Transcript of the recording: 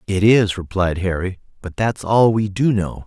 "It is," replied Harry, "but that's all we do know.